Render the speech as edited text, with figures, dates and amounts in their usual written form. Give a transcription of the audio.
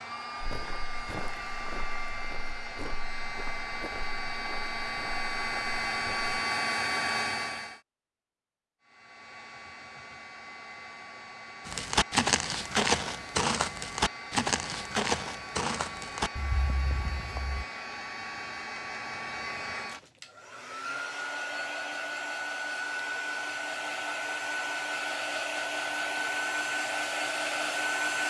(no speech)